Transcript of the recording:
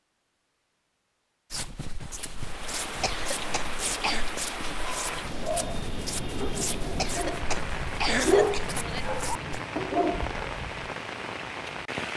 (no speech)